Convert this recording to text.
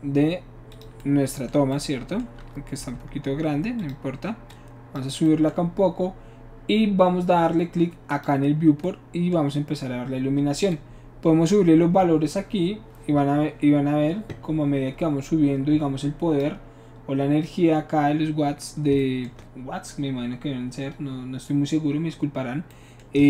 de nuestra toma, ¿cierto? Que está un poquito grande, no importa. Vamos a subirla acá un poco y vamos a darle clic acá en el viewport y vamos a empezar a ver la iluminación. Podemos subirle los valores aquí y van a ver como a medida que vamos subiendo, digamos, el poder o la energía acá de los watts, me imagino que deben ser, no estoy muy seguro, me disculparán.